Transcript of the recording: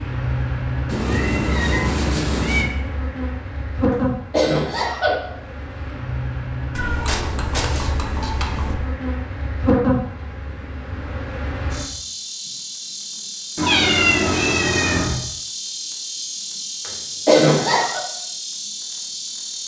(no speech)